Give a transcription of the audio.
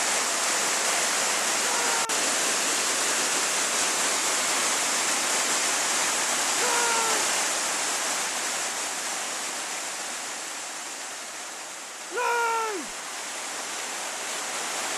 (no speech)